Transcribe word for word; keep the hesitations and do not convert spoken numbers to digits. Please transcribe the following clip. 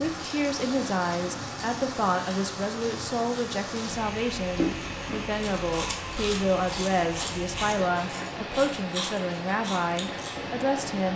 with tears in his eyes at the thought of this resolute soul rejecting salvation, the venerable Pedro Arbuez de Espila, approaching the shuddering rabbi, addressed him